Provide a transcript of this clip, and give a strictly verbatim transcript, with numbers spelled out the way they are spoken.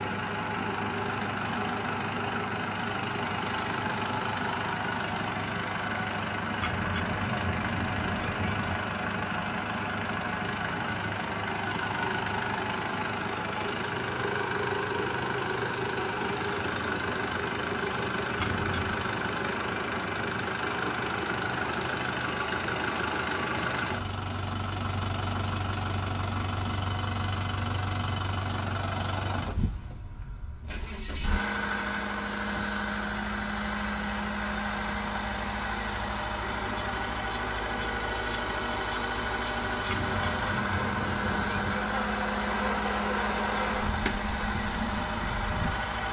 (no speech)